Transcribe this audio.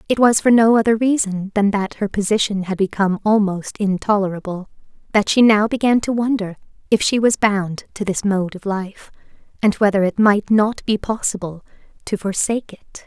It was for no other reason than that her position had become almost intolerable, that she now began to wonder if she was bound to this mode of life, and whether it might not be possible to forsake it